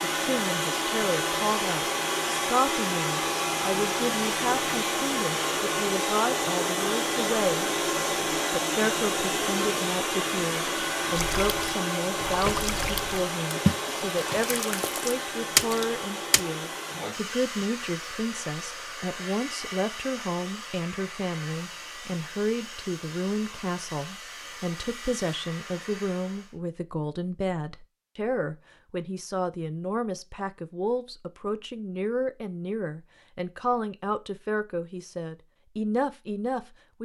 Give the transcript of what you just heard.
The king in his terror called out, "Stop a minute. I will give you half my kingdom if you will drive all the wolves away." But Pharaoh pretended not to hear, and broke some more thousands before him, so that everyone quaked with horror and fear. The good-natured princess at once left her home and her family, and hurried to the ruined castle, and took possession of the room with the golden bed. Terror when he saw the enormous pack of wolves approaching nearer and nearer, and calling out to Pharaoh, he said, "Enough, enough!